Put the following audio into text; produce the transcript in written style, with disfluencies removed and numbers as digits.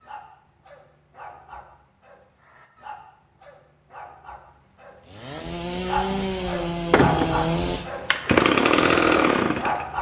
(no speech)